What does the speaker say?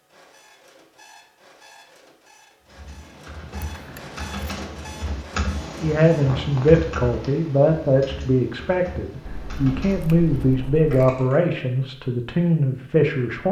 You're having some difficulty, but that's to be expected. You can't move these big operations to the tune of Fisher's